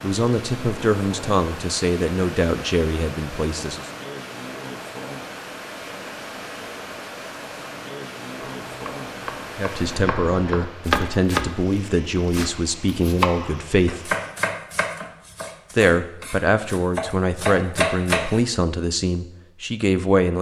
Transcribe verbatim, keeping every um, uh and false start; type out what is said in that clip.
It was on the tip of Durham's tongue to say that no doubt Jerry had been placed as a kept his temper under and pretended to believe that Julius was speaking in all good faith. There, but afterwards, when I threatened to bring the police onto the scene, she gave way and